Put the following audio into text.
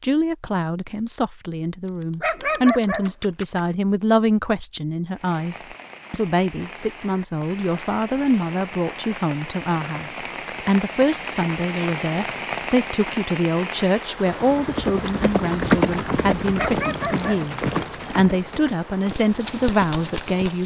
Julia Cloud came softly into the room, and went and stood beside him with loving question in her eyes. "Little baby, 6 months old, your father and mother brought you home to our house, and the first Sunday they were there, they took you to the old church where all the children and grandchildren had been christened for years, and they stood up and assented to the vows that gave you